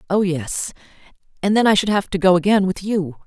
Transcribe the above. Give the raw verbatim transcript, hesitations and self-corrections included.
Oh, yes. And then I should have to go again with you.